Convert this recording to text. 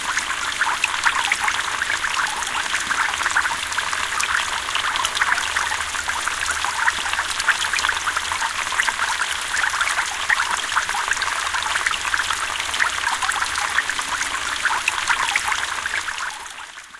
(no speech)